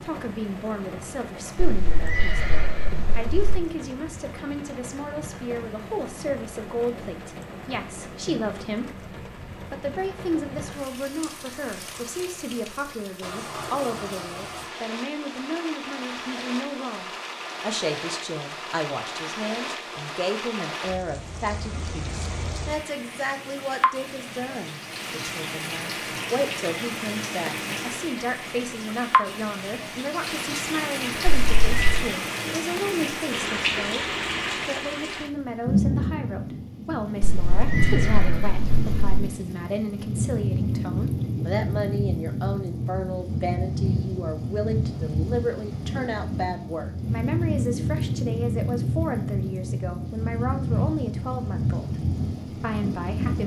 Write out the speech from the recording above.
Talk of being born with a silver spoon in your mouth, Miss Boy. I do think as you must have come into this mortal sphere with a whole service of gold plate. Yes, she loved him. But the bright things of this world were not for her. There seems to be a popular belief, all over the world, that a man with $1 million of money can do no wrong. I shake his chin. I washed his hands and gave him an air of fatted peace. That's exactly what Dick has done. Wait till he comes back. I see dark faces enough out yonder, and I want to see smiling and pleasant faces here. It is a lonely place this way, that lay between the meadows and the high road. Well, Miss Laura, 'tis rather wet, replied Mrs. Madden in a conciliating tone. For that money and your own infernal vanity, you are willing to deliberately turn out bad work. My memory is as fresh today as it was 34 years ago, when my wrongs were only a 12-month-old. By and by, half